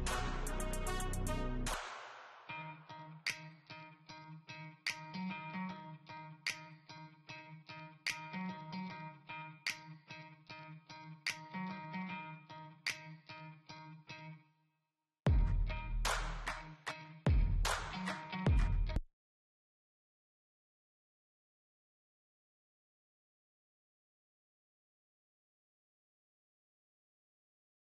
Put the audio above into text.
(no speech)